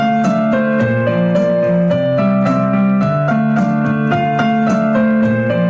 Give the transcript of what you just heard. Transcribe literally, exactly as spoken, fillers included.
(no speech)